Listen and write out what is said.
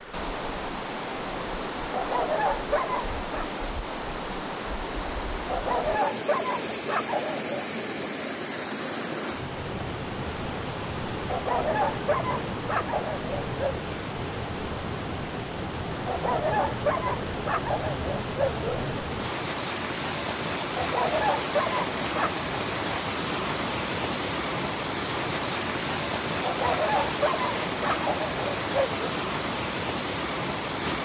(no speech)